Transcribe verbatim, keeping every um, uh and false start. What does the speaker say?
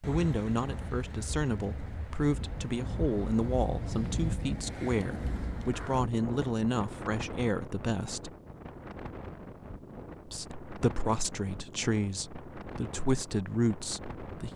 The window, not at first discernible, proved to be a hole in the wall some two feet square, which brought in little enough fresh air at the best. Psst. The prostrate trees, the twisted roots, the